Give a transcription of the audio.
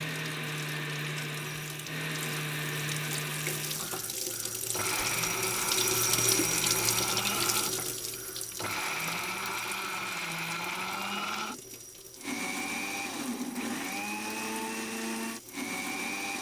(no speech)